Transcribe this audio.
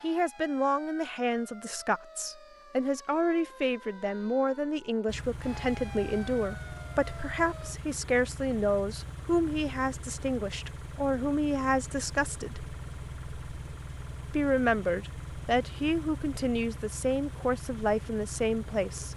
He has been long in the hands of the Scots, and has already favoured them more than the English will contentedly endure. But perhaps he scarcely knows whom he has distinguished, or whom he has disgusted. Be remembered that he who continues the same course of life in the same place,